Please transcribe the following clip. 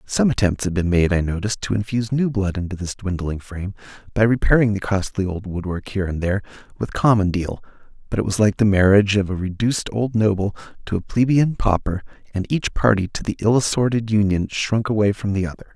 Some attempts have been made, I noticed, to infuse new blood into this dwindling frame by repairing the costly old woodwork here and there with common deal, but it was like the marriage of a reduced old noble to a plebeian pauper, and each party to the ill-assorted union shrunk away from the other.